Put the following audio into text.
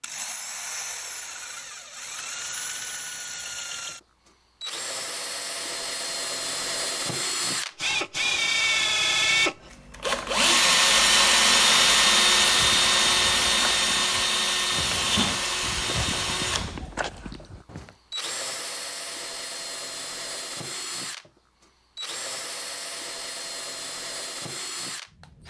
(no speech)